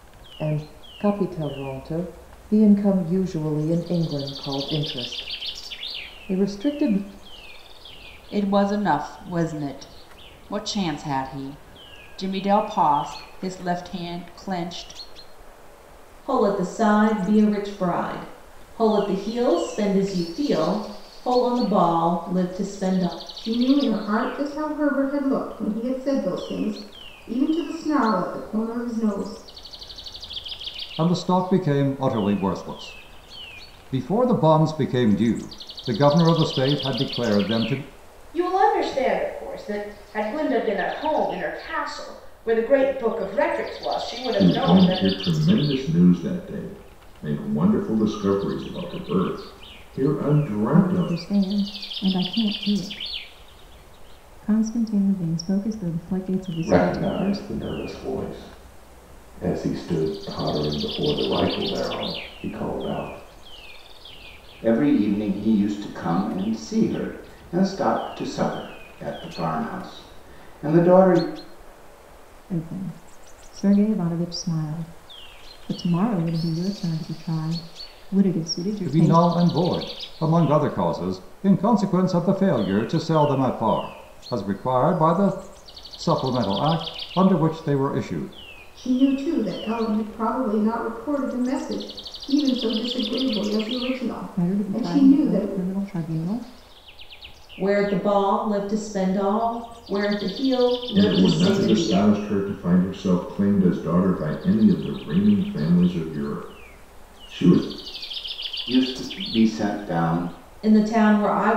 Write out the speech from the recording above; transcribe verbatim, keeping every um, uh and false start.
and Kapitalrente, the income usually in England called interest. A restricted... It was enough, wasn't it? What chance had he? Jimmie Dale paused, his left hand clenched. Whole at the side, be a rich bride. Whole at the heel, spend as you feel. Whole on the ball, live to spend up. She knew in her heart just how Herbert had looked when he had said those things, even to the snarl at the corner of his nose. And the stock became utterly worthless. Before the bonds became due, the governor of the state had declared them to... You will understand, of course, that had Glinda been at home in her castle, where the great book of records was, she would have she known that... She tremendous news that day, made wonderful discoveries about the birth. You're undreamt of. I understand, and I can't do it. Constantine remains focused on the floodgates of his recognized the nervous voice. As he stood tottering before the rifle barrel, he called out. Every evening he used to come and see her, and stop to supper at the farmhouse. And the daughter... Open. Sergei Ivanovich smiled. But tomorrow it would be your turn to be tried. Would it have suited your... To be null and void, among other causes, in consequence of the failure to sell them at par, as required by the Supplemental Act under which they were issued. She knew, too, that Ellen had probably not recorded the message, even so disagreeably as the original. And she knew that... Criminal tribunal. Where at the ball, live to spend all. Where at the heel, live to save it. It would not have astonished her to find herself claimed as daughter by any of the reigning families of Europe. She was used to be sent down in the town where I